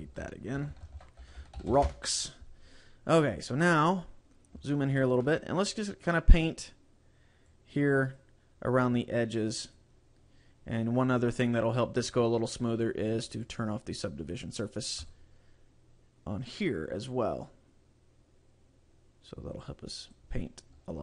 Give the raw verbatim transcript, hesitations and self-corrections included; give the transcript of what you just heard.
Eat that again. Rocks. Okay, so now zoom in here a little bit, and let's just kind of paint here around the edges. And one other thing that'll help this go a little smoother is to turn off the subdivision surface on here as well. So that'll help us paint